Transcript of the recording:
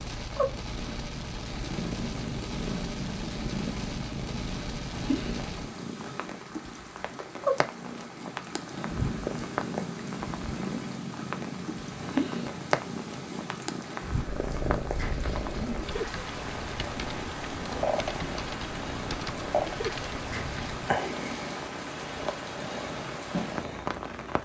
(no speech)